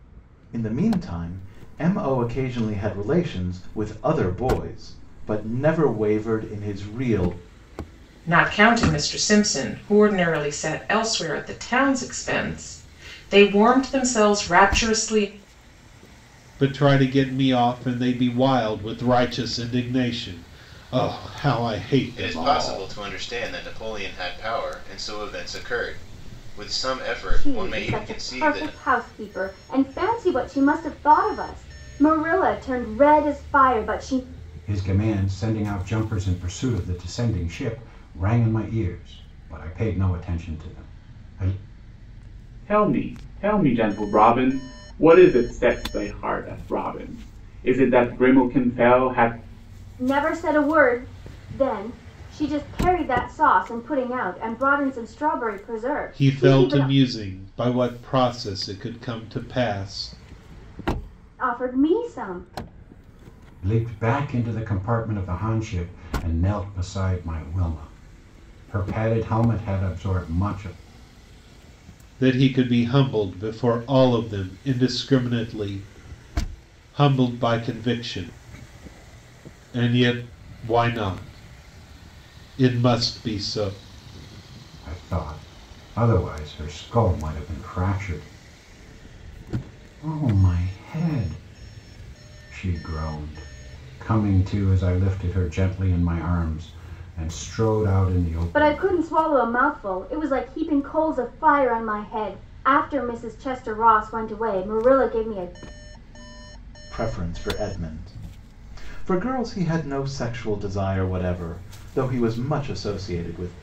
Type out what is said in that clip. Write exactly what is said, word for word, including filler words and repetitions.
In the meantime, M O occasionally had relations with other boys, but never wavered in his real, not counting Mister Simpson, who ordinarily sat elsewhere at the town's expense. They warmed themselves rapturously, but try to get me off and they'd be wild with righteous indignation. Oh, how I hate them all. It is possible to understand that Napoleon had power, and so events occurred. With some effort, she one may even conceive that... She is such a perfect housekeeper, and fancy what she must have thought of us. Marilla turned red as fire, but she... His command, sending out jumpers in pursuit of the descending ship, rang in my ears, but I paid no attention to them. I... Tell me, tell me, gentle Robin, what is it sets thy heart at Robin? Is it that Grimalkin fell hath... Never said a word. Then she just carried that sauce and pudding out and brought in some strawberry preserve. He fell to musing by what process it could come to pass. Offered me some. Leaped back into the compartment of the Han ship and knelt beside my Wilma. Her padded helmet had absorbed much of that he could be humbled before all of them indiscriminately, humbled by conviction. And yet, why not? It must be so. I thought. Otherwise, her skull might have been fractured. Oh, my head, she groaned, coming to as I lifted her gently in my arms and strode out in the open. But I couldn't swallow a mouthful. It was like heaping coals of fire on my head. After Missus Chester Ross went away, Marilla gave me a preference for Edmund. For girls he had no sexual desire whatever, though he was much associated with